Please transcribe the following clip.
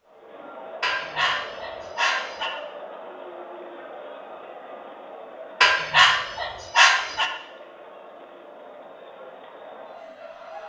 (no speech)